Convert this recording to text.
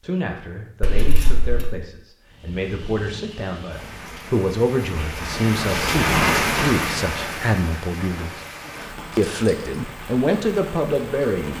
Soon after, the ladies took their places and made the porter sit down by her, who was overjoyed to see himself seated with 3 such admirable beauties. He afflicted and went to the public burying